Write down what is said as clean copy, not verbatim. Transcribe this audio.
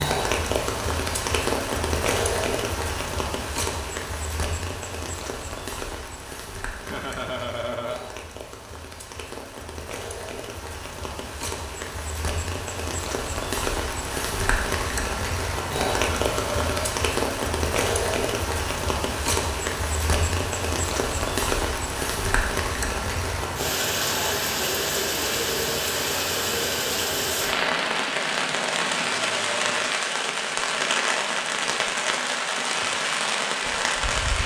(no speech)